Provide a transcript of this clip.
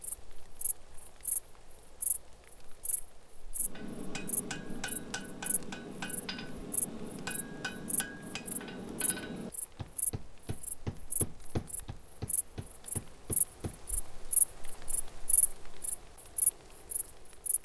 (no speech)